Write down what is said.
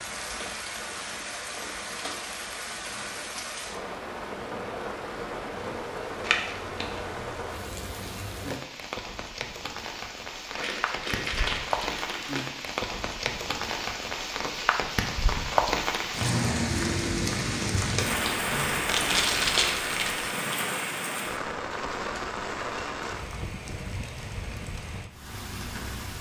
(no speech)